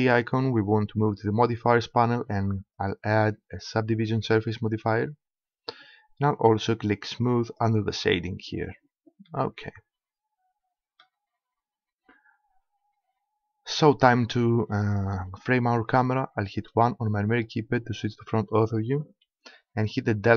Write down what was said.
icon, we want to move to the modifiers panel, and I'll add a subdivision surface modifier, and I'll also click smooth under the shading here. Okay, so time to frame our camera. I'll hit 1 on my numeric keypad to switch to front ortho view, and hit the delta